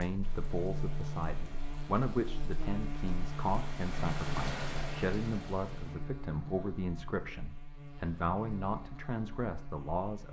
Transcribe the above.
arranged the balls of Poseidon, one of which the 10 kings caught and sacrificed, shedding the blood of the victim over the inscription, and vowing not to transgress the laws of